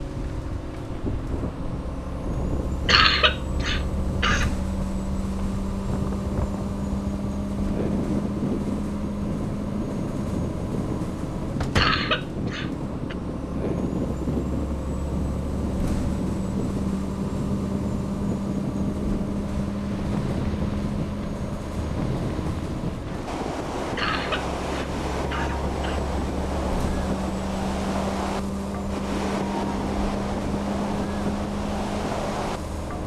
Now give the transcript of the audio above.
(no speech)